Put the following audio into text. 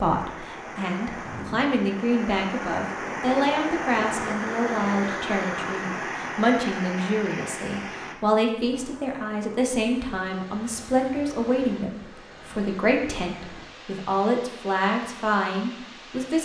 spot, and, climbing the green bank above, they lay on the grass under a wild cherry tree, munching luxuriously, while they feasted their eyes at the same time on the splendors awaiting them, for the great tent, with all its flags flying, was visible